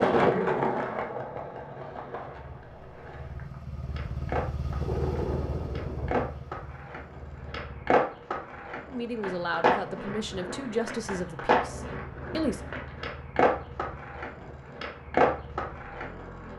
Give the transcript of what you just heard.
The meeting was allowed without the permission of 2 justices of the peace. Really,